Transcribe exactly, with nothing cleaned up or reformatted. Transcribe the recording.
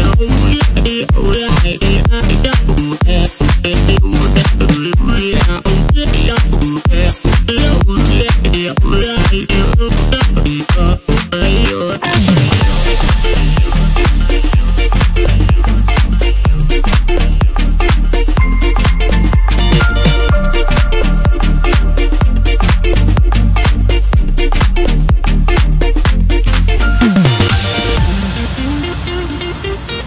(no speech)